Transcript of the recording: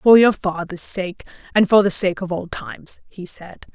"For your father's sake, and for the sake of old times," he said.